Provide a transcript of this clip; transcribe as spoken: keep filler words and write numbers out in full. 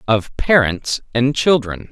of parents and children.